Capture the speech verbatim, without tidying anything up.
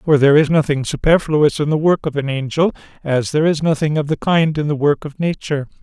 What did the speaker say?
For there is nothing superfluous in the work of an angel, as there is nothing of the kind in the work of nature.